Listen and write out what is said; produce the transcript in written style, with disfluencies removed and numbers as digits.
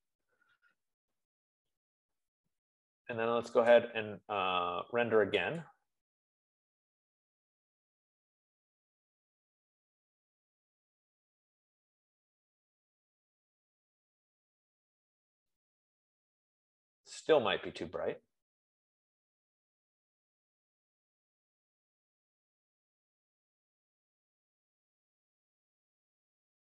And then let's go ahead and render again. Still might be too bright.